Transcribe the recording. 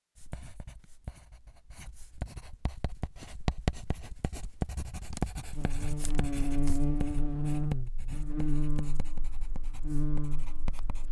(no speech)